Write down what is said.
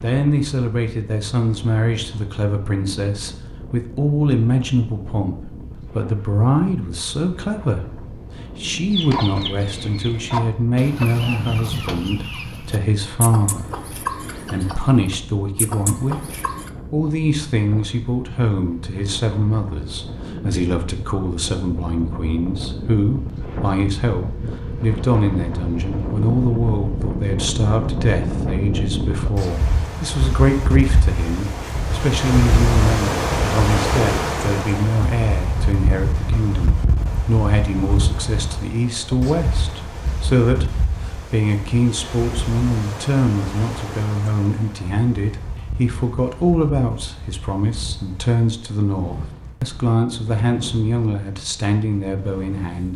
Then they celebrated their son's marriage to the clever princess with all imaginable pomp. But the bride was so clever. She would not rest until she had made known her husband to his father and punished the wicked white witch. All these things he brought home to his 7 mothers, as he loved to call the 7 blind queens, who, by his help, lived on in their dungeon when all the world thought they had starved to death ages before. This was a great grief to him, especially when he remembered that on his death there had been no heir to inherit the kingdom, nor had he more success to the east or west, so that, being a keen sportsman and determined not to go home empty-handed, he forgot all about his promise and turned to the north. A glance of the handsome young lad standing there bow in hand